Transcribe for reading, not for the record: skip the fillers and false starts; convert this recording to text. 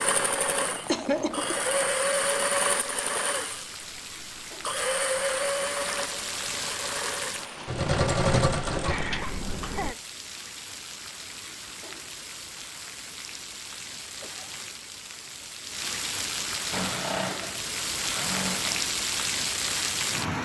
(no speech)